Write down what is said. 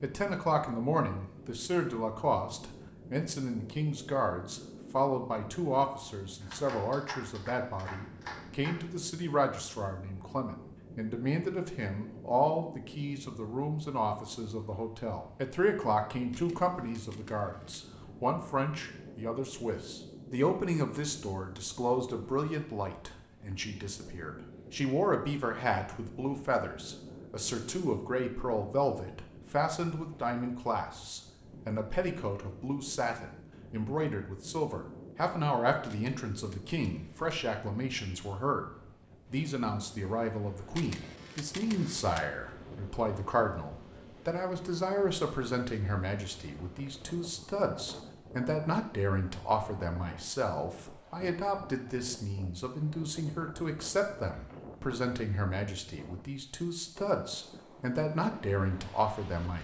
At 10 o'clock in the morning, the Sieur de Lacoste, ensign in the King's Guards, followed by 2 officers and several archers of that body, came to the city registrar named Clement, and demanded of him all the keys of the rooms and offices of the hotel. At 3 o'clock came 2 companies of the Guards, one French, the other Swiss. The opening of this door disclosed a brilliant light, and she disappeared. She wore a beaver hat with blue feathers, a surtout of gray pearl velvet, fastened with diamond clasps, and a petticoat of blue satin, embroidered with silver. Half an hour after the entrance of the king, fresh acclamations were heard. These announced the arrival of the queen. "This means, sire," replied the cardinal, "that I was desirous of presenting her majesty with these 2 studs, and that, not daring to offer them myself, I adopted this means of inducing her to accept them. Presenting her majesty with these 2 studs, and that, not daring to offer them myself,